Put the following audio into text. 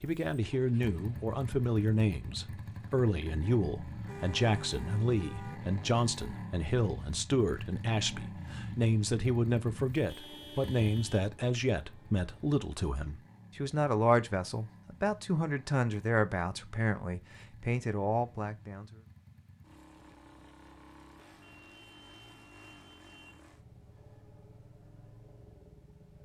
He began to hear new or unfamiliar names. Early and Ewell, and Jackson and Lee, and Johnston and Hill and Stewart and Ashby, names that he would never forget, but names that as yet meant little to him. She was not a large vessel, about 200 tons or thereabouts apparently, painted all black down to her.